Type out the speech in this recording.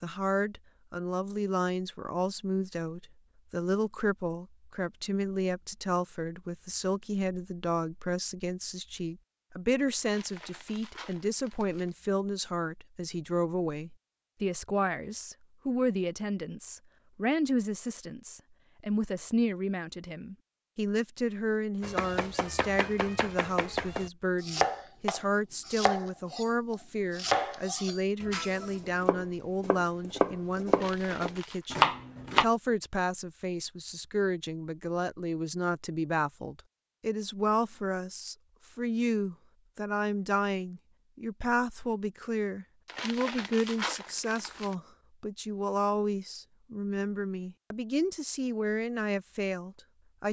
The hard, unlovely lines were all smoothed out. The little cripple crept timidly up to Telford, with the silky head of the dog pressed against his cheek. A bitter sense of defeat and disappointment filled his heart as he drove away. The esquires, who were the attendants, ran to his assistance, and with a sneer remounted him. He lifted her in his arms and staggered into the house with his burden, his heart stilling with a horrible fear as he laid her gently down on the old lounge in one corner of the kitchen. Telford's passive face was discouraging, but Galletly was not to be baffled. "It is well for us, for you, that I am dying. Your path will be clear. You will be good and successful, but you will always remember me. I begin to see wherein I have failed. I